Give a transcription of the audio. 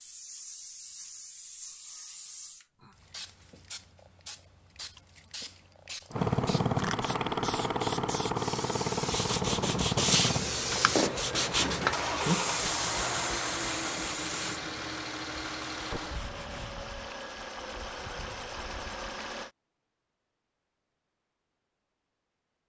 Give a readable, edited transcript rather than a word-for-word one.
(no speech)